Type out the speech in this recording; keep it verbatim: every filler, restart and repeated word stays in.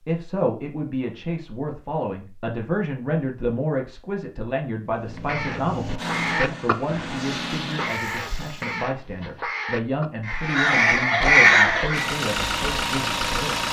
If so, it would be a chase worth following, a diversion rendered the more exquisite to Lanyard by the spice of novelty, but for once he would figure as a dispassionate bystander, the young and pretty woman being bored on the third day of the first visit to Paris.